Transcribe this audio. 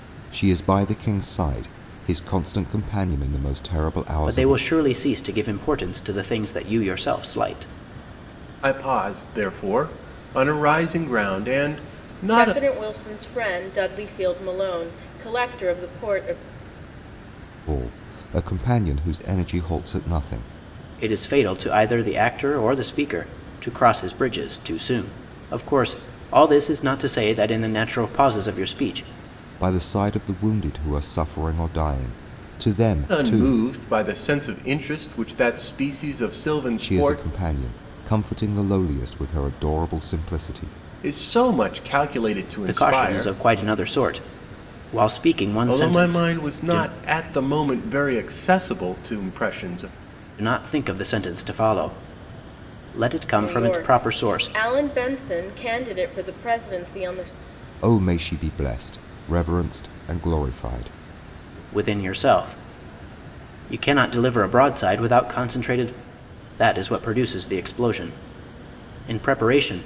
She is by the king's side, his constant companion in the most terrible hours. But they will surely cease to give importance to the things that you yourself slight. I paused, therefore, on a rising ground, and not President Wilson's friend, Dudley Field Malone, collector of the port of... a companion whose energy halts at nothing. It is fatal to either the actor or the speaker to cross his bridges too soon. Of course, all this is not to say that in the natural pauses of your speech, by the side of the wounded who are suffering or dying, to them, unmoved by the sense of interest which that species of sylvan sport, she is a companion, comforting the lowliest with her adorable simplicity, is so much calculated to inspire. The caution is of quite another sort. While speaking one sentence, although my mind was not at the moment very accessible to impressions of... Do not think of the sentence to follow. Let it come from its proper source. Alan Benson, candidate for the presidency on the... Oh, may she be blessed, reverenced, and glorified. Within yourself. You cannot deliver a broadside without concentrated... That is what produces the explosion. In preparation,